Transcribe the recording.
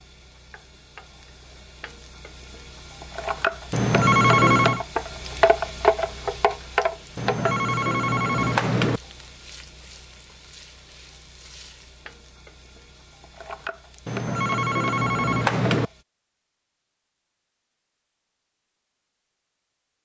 (no speech)